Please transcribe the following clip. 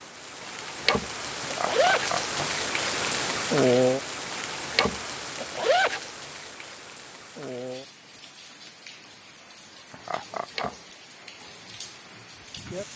Yep.